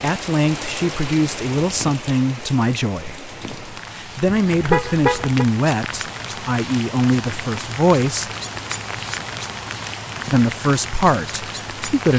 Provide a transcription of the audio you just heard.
At length she produced a little something to my joy. Then I made her finish the minuet, i.e. only the first voice, then the first part, to be good